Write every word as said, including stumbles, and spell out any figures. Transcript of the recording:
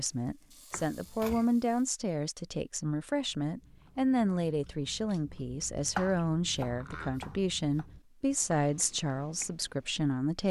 sent the poor woman downstairs to take some refreshment, and then laid a three-shilling piece as her own share of the contribution, besides Charles's subscription on the table.